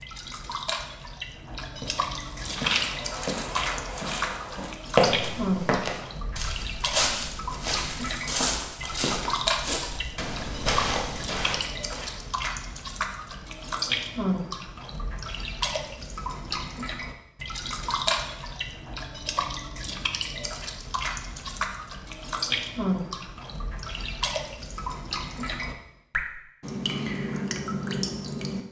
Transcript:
(no speech)